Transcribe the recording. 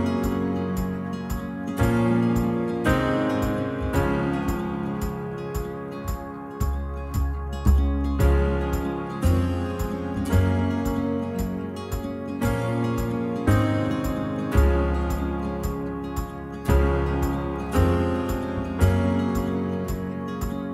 (no speech)